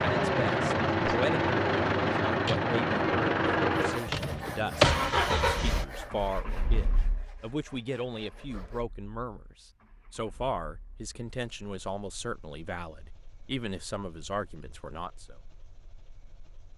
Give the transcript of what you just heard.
at its best, poetic what may be heard conversation in the dusk, speakers far or near, of which we get only a few broken murmurs. So far, his contention was almost certainly valid, even if some of his arguments were not so.